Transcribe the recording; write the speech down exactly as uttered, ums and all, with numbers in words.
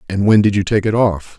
And when did you take it off?